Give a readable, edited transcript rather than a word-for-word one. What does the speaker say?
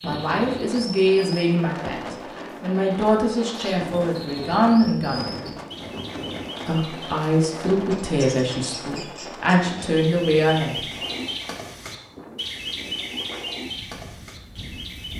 My wife is as gay as Lady Macbeth, and my daughter's as cheerful as Regan and Gunny. Her eyes filled with tears as she spoke, and she turned away her head.